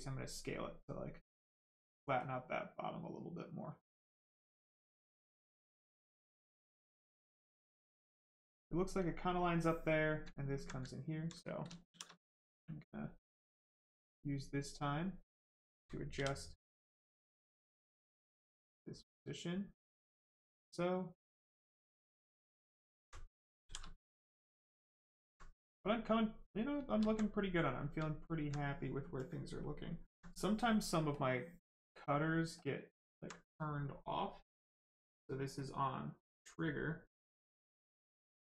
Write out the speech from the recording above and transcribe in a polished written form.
I'm going to scale it to like flatten out that bottom a little bit more. It looks like it kind of lines up there, and this comes in here, so I'm going to use this time to adjust this position. So but I'm coming, you know, I'm looking pretty good on it. I'm feeling pretty happy with where things are looking. Sometimes some of my cutters get like turned off. So this is on trigger.